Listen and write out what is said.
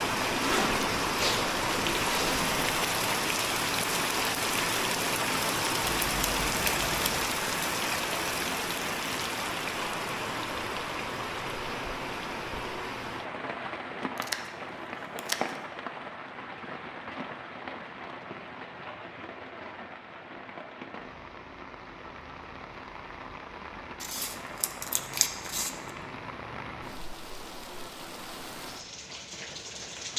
(no speech)